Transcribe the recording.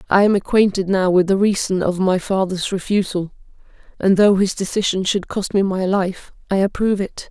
I am acquainted now with the reason of my father's refusal, and though his decision should cost me my life, I approve it.